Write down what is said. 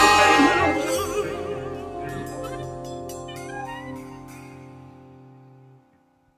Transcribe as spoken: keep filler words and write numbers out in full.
(no speech)